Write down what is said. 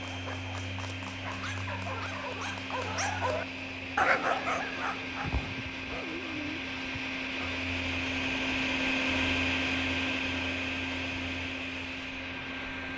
(no speech)